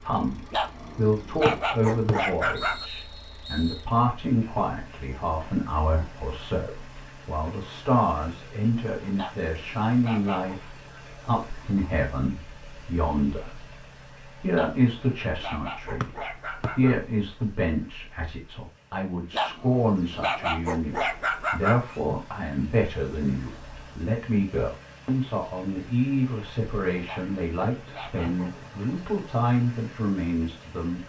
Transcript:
Hunt will talk over the voyage, and departing quietly half an hour or so, while the stars enter into their shining life up in heaven yonder. Here is the chestnut tree, here is the bench at its top. I would scorn such a union, therefore I am better than you. Let me go. On the eve of separation, they like to spend the little time that remains to them